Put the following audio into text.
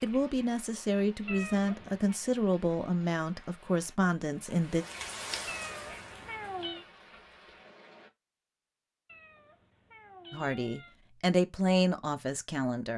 It will be necessary to present a considerable amount of correspondence in this. Party and a plain office calendar.